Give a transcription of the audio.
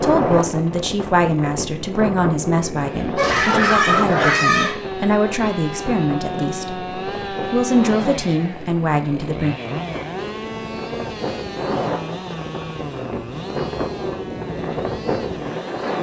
told Wilson, the chief wagon master, to bring on his mess wagon, which was at the head of the team, and I would try the experiment at least. Wilson drove the team and wagon to the brink.